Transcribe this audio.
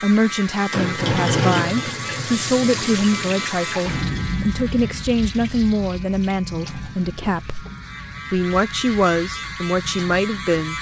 A merchant happening to pass by, he sold it to him for a trifle, and took in exchange nothing more than a mantle and a cap. Being what she was, and what she might have been,